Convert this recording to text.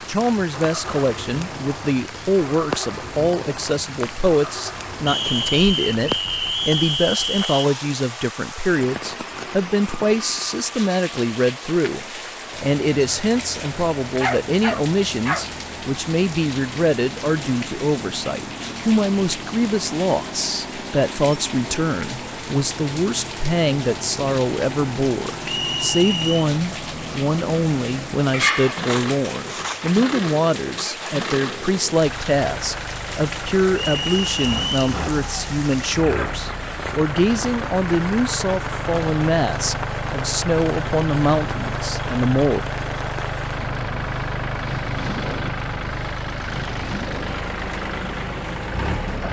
Chalmers' vast collection, with the whole works of all accessible poets not contained in it, and the best anthologies of different periods, have been twice systematically read through, and it is hence improbable that any omissions which may be regretted are due to oversight. To my most grievous loss, that thought's return was the worst pang that sorrow ever bore, save one only, when I stood forlorn. The moving waters, at their priest-like task of pure ablution round earth's human shores, or gazing on the new soft-fallen mask of snow upon the mountains and the moor.